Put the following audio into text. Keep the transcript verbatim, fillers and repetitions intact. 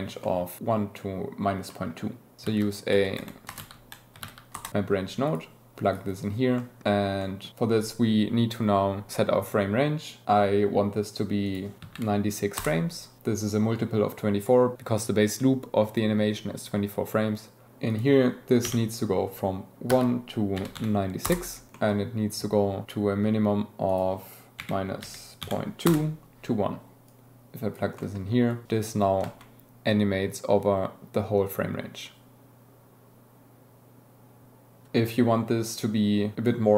range of one to minus zero point two. So use a, a branch node, plug this in here, and for this we need to now set our frame range. I want this to be ninety-six frames. This is a multiple of twenty-four because the base loop of the animation is twenty-four frames. In here, this needs to go from one to ninety-six, and it needs to go to a minimum of minus zero point two to one. If I plug this in here, this now animates over the whole frame range. If you want this to be a bit more